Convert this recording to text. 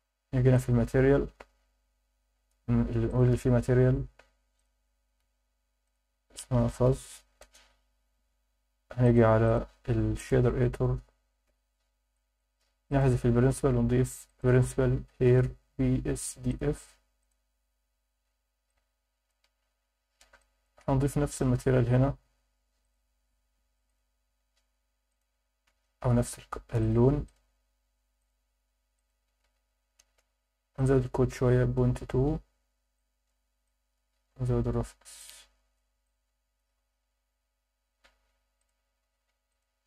يجينا في الماتيريال، نقول اللي فيه ماتيريال اسمها فاز، هنيجي على الشيدر ايتور نحذف البرنسبل ونضيف برنسبل هير BSDF، هنضيف نفس الماتيريال هنا او نفس اللون، نزود الكود شوية بوينت 2، نزود الرفرنس.